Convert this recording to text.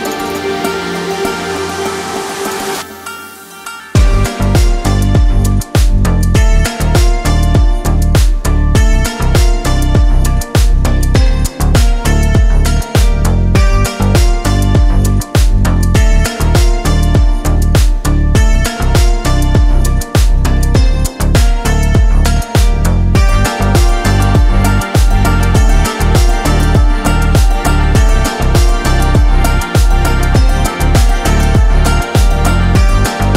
(no speech)